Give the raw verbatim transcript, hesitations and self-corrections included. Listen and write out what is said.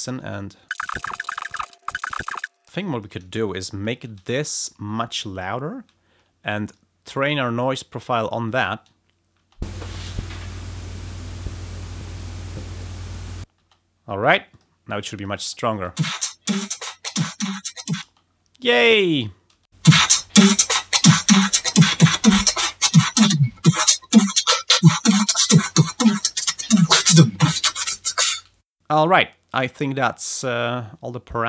and I think what we could do is make this much louder and train our noise profile on that. Alright, now it should be much stronger. Yay! Alright, I think that's uh, all the parameters.